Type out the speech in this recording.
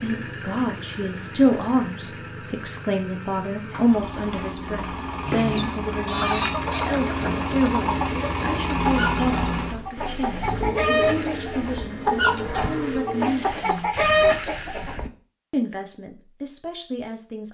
God, she is still ours!" exclaimed the father, almost under his breath. Then, a little louder, "Elsie, dear woman, I should go at once to Dr. Chen. Your indisposition will only let me know the thing." Investment, especially as things